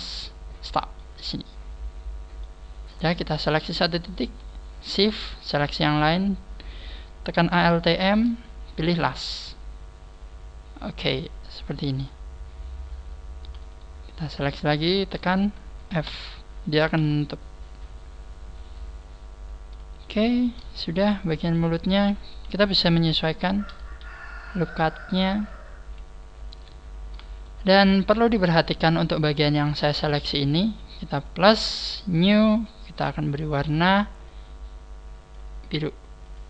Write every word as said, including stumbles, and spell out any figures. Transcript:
stop sini. Ya, kita seleksi satu titik, shift, seleksi yang lain, tekan Alt M, pilih last. Oke, okay, seperti ini. Kita seleksi lagi, tekan F, dia akan menutup. Oke, okay, sudah bagian mulutnya. Kita bisa menyesuaikan loop cut-nya. Dan perlu diperhatikan untuk bagian yang saya seleksi ini, kita plus new, kita akan beri warna biru.